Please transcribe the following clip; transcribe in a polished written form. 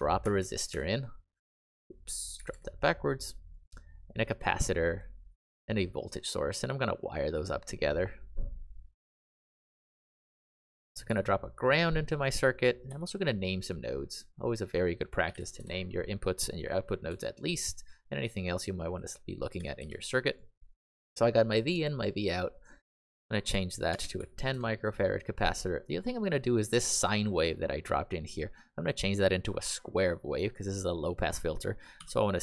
drop a resistor in. Oops, drop that backwards. And a capacitor and a voltage source. And I'm going to wire those up together. So I'm going to drop a ground into my circuit. And I'm also going to name some nodes. Always a very good practice to name your inputs and your output nodes at least. And anything else you might want to be looking at in your circuit. So I got my V in, my V out. I'm going to change that to a 10 microfarad capacitor. The other thing I'm going to do is this sine wave that I dropped in here. I'm going to change that into a square wave because this is a low pass filter. So I want to